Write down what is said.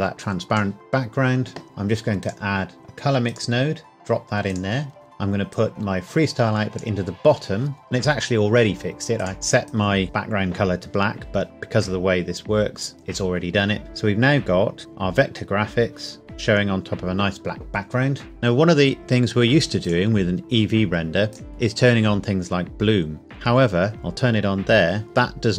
that transparent background. I'm just going to add a color mix node, drop that in there. I'm going to put my freestyle output into the bottom, and it's actually already fixed it. I set my background color to black, but because of the way this works, it's already done it. So we've now got our vector graphics showing on top of a nice black background. Now, one of the things we're used to doing with an Eevee render is turning on things like bloom. However, I'll turn it on there. That does